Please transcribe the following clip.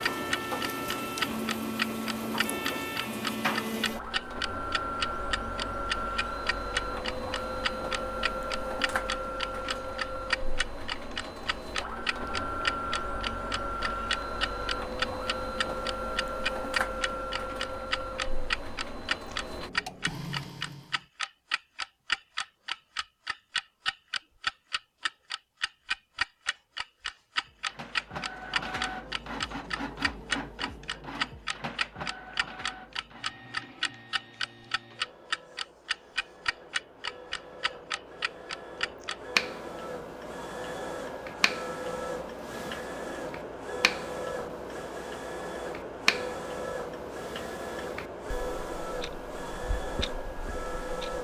(no speech)